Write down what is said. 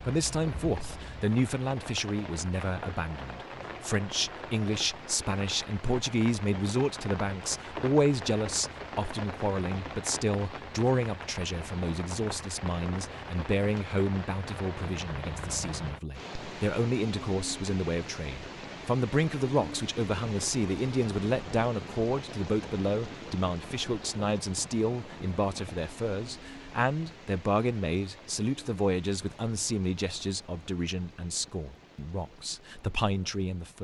But this time forth, the Newfoundland fishery was never abandoned. French, English, Spanish and Portuguese made resort to the banks, always jealous, often quarrelling, but still drawing up treasure from those exhaustless mines and bearing home bountiful provision against the season of late. Their only intercourse was in the way of trade. From the brink of the rocks which overhung the sea, the Indians would let down a cord to the boat below, demand fishhooks, knives and steel in barter for their furs, and, their bargain made, salute the voyagers with unseemly gestures of derision and scorn. Rocks, the pine tree and the fir.